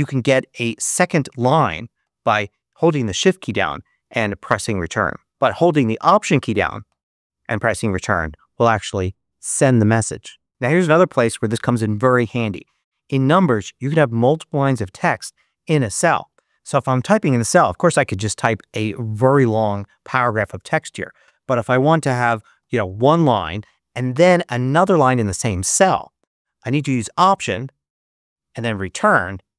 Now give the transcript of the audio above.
you can get a second line by holding the Shift key down and pressing return. But holding the Option key down and pressing return will actually send the message. Now here's another place where this comes in very handy. In Numbers, you can have multiple lines of text in a cell. So if I'm typing in a cell, of course I could just type a very long paragraph of text here. But if I want to have, one line and then another line in the same cell, I need to use Option and then return